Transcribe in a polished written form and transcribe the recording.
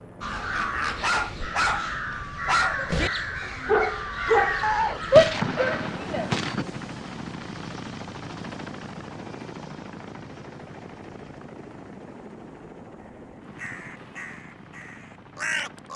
(no speech)